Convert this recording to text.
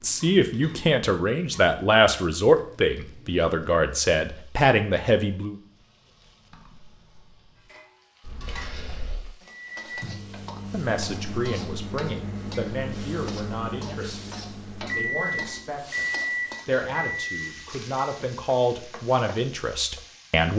See if you can't arrange that last resort thing, the other guard said, patting the heavy blue. The message Brian was bringing, the men here were not interested. They weren't expectant. Their attitude could not have been called one of interest. And